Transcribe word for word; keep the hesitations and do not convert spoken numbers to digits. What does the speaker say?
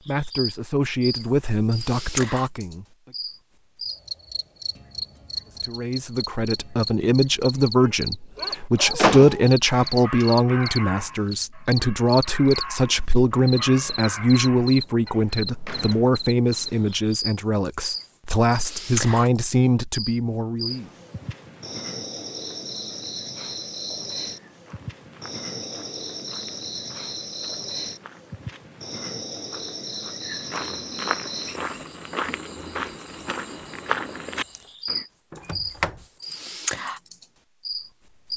Masters associated with him, Doctor Bocking, to raise the credit of an image of the Virgin, which stood in a chapel belonging to Masters, and to draw to it such pilgrimages as usually frequented the more famous images and relics. At last his mind seemed to be more relieved.